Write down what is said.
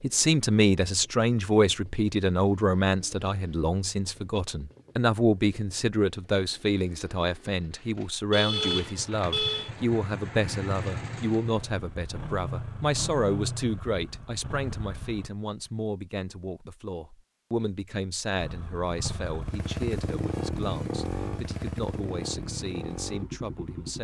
It seemed to me that a strange voice repeated an old romance that I had long since forgotten. Another will be considerate of those feelings that I offend. He will surround you with his love. You will have a better lover. You will not have a better brother. My sorrow was too great. I sprang to my feet and once more began to walk the floor. The woman became sad and her eyes fell. He cheered her with his glance, but he could not always succeed and seemed troubled himself.